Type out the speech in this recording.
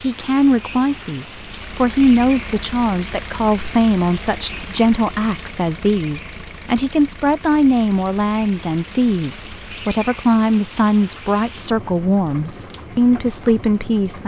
He can requite thee, for he knows the charms that call fame on such gentle acts as these, and he can spread thy name o'er lands and seas, whatever clime the sun's bright circle warms. To sleep in peace,